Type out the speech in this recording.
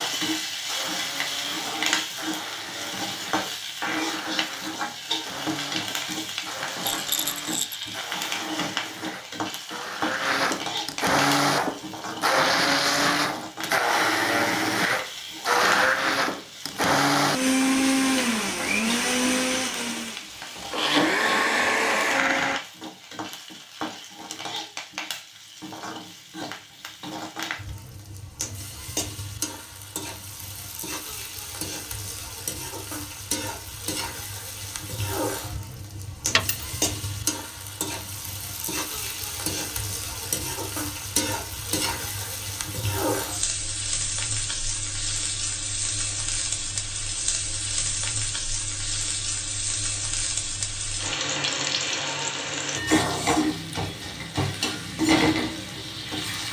(no speech)